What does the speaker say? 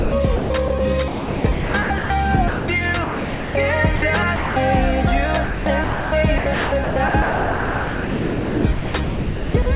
(no speech)